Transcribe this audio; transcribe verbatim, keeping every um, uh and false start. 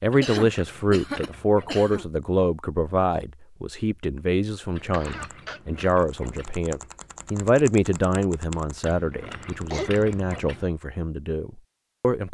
Every delicious fruit that the four quarters of the globe could provide was heaped in vases from China and jars from Japan. He invited me to dine with him on Saturday, which was a very natural thing for him to do.